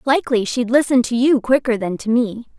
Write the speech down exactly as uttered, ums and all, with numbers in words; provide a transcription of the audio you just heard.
Likely she'd listen to you quicker than to me.